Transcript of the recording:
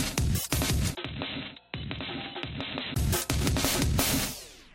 (no speech)